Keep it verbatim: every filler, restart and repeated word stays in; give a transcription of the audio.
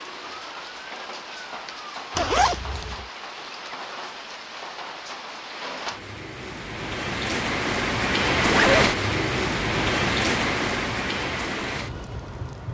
(no speech)